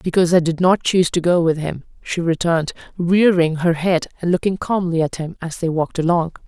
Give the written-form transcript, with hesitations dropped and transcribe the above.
"Because I did not choose to go with him," she returned, rearing her head and looking calmly at him as they walked along.